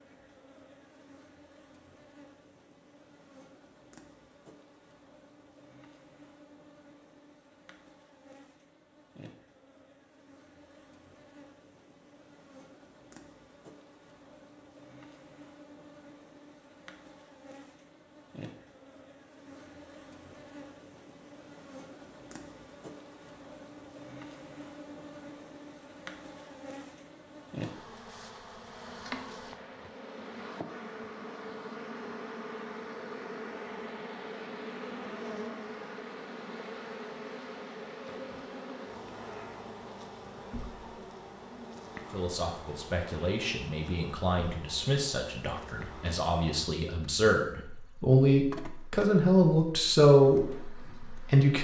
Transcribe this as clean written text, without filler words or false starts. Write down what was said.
Philosophical speculation may be inclined to dismiss such a doctrine as obviously absurd. Only Cousin Helen looked so... And you